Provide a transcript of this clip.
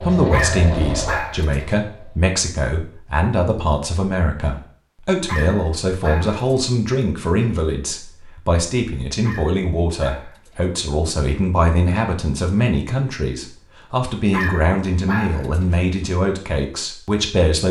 from the West Indies, Jamaica, Mexico, and other parts of America. Oatmeal also forms a wholesome drink for invalids by steeping it in boiling water. Oats are also eaten by the inhabitants of many countries after being ground into meal and made into oatcakes, which bears